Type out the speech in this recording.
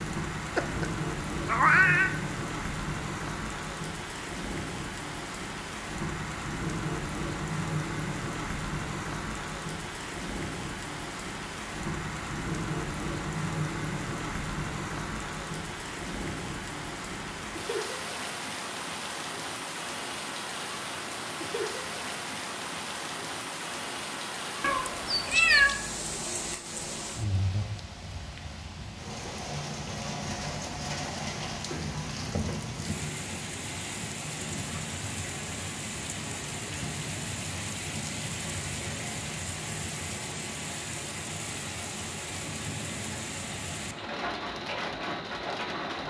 (no speech)